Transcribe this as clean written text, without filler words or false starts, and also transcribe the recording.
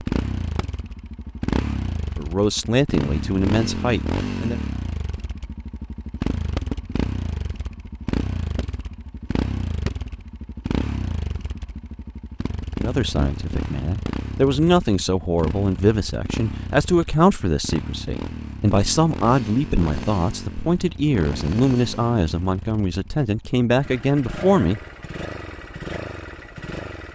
It rose slantingly to an immense height, and then another scientific man, there was nothing so horrible in vivisection as to account for this secrecy, and by some odd leap in my thoughts, the pointed ears and luminous eyes of Montgomery's attendant came back again before me,